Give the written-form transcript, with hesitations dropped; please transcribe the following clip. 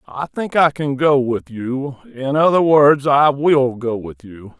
I think I can go with you. In other words, I will go with you.